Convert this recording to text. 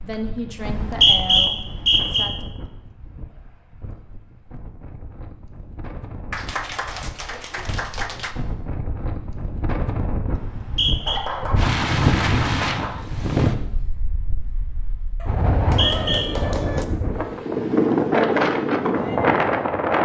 Then he drank the ale and sat.